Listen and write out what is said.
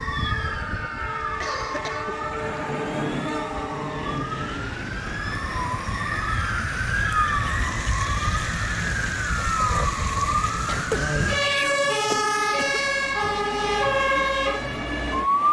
(no speech)